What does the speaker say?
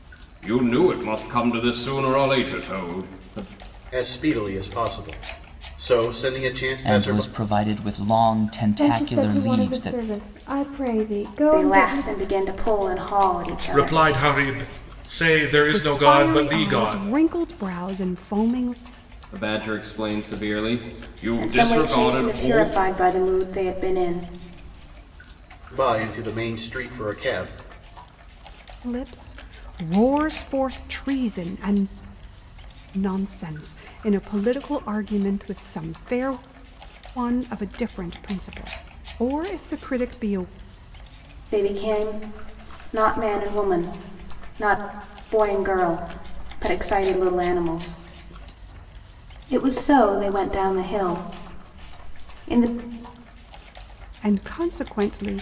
You knew it must come to this sooner or later, Toad. As speedily as possible. So, sending a chance and was provided with long, tentacular leaves that... Service. I pray thee, go. They laughed and began to pull and haul at each other. Replied Harib, say there is no god but the god. Wrinkled brows and foaming... The Badger explained severely. You disregarded... Some were purified by the mood they had been in. Into the main street for a cab. Lips roars forth treason and nonsense in a political argument with some fair one of a different principle. Or if the critic be a... They became not man and woman, not boy and girl, but excited little animals. It was so they went down the hill. And consequently